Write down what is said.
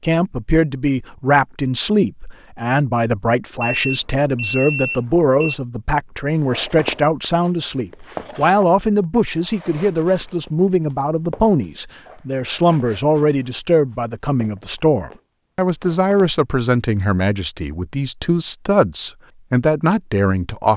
Camp appeared to be wrapped in sleep, and by the bright flashes Tad observed that the burros of the pack train were stretched out sound asleep, while off in the bushes he could hear the restless moving about of the ponies, their slumbers already disturbed by the coming of the storm. I was desirous of presenting Her Majesty with these 2 studs, and that not daring to offer